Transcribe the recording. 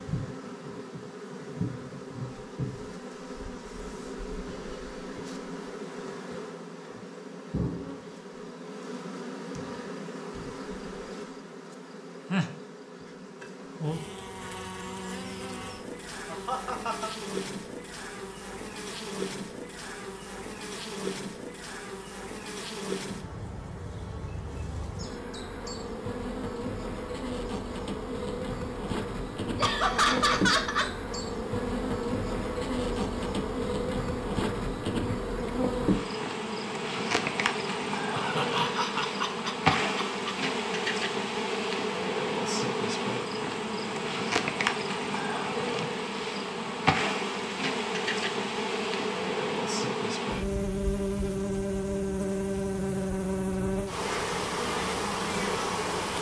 (no speech)